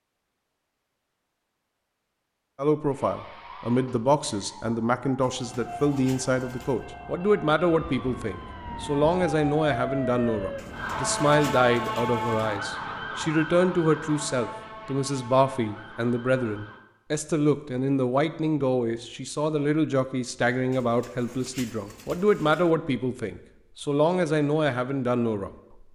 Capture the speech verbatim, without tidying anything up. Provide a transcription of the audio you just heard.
Hello profile, amid the boxes and the Macintoshes that fill the inside of the coat. What do it matter what people think? So long as I know I haven't done no wrong. The smile died out of her eyes. She returned to her true self, to Missus Barfi and the brethren. Esther looked, and in the whitening doorways she saw the little jockey staggering about helplessly drunk. What do it matter what people think? So long as I know I haven't done no wrong.